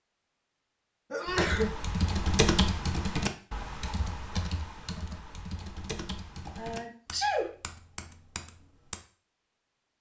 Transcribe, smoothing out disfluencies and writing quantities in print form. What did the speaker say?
Achoo!